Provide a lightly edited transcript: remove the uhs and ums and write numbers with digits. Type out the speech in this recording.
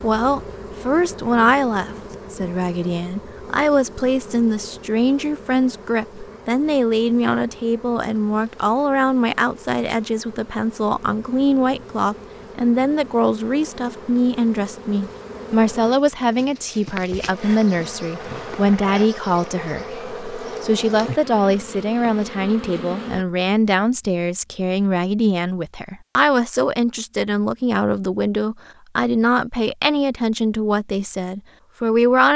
"Well, first when I left," said Raggedy Ann, "I was placed in the stranger friend's grip. Then they laid me on a table and marked all around my outside edges with a pencil on clean white cloth, and then the girls restuffed me and dressed me." Marcella was having a tea party up in the nursery when Daddy called to her. So she left the dollies sitting around the tiny table and ran downstairs carrying Raggedy Ann with her. "I was so interested in looking out of the window, I did not pay any attention to what they said, for we were on